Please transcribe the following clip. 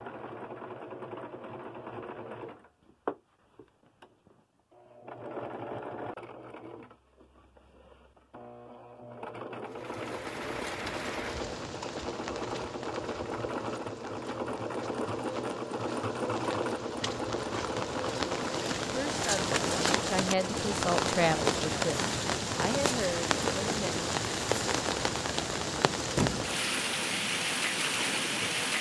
I had to consult Travis with this. I had heard